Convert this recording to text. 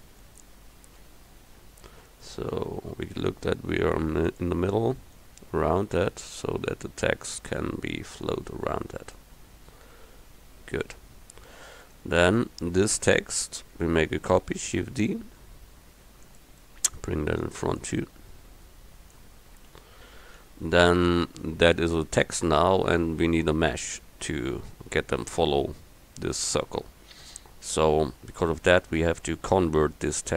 So we look that we are in the middle around that, so that the text can be flowed around that. Good. Then this text, we make a copy, Shift D, bring that in front too. Then that is a text now, and we need a mesh to get them follow this circle. So because of that, we have to convert this text